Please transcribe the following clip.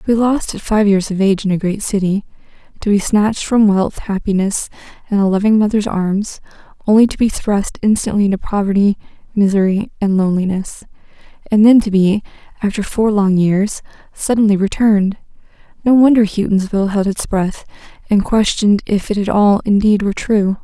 We lost at 5 years of age in a great city, to be snatched from wealth, happiness, and a loving mother's arms, only to be thrust instantly into poverty, misery, and loneliness, and then to be, after 4 long years, suddenly returned. No wonder Houghtonsville held its breath, and questioned if it at all indeed were true.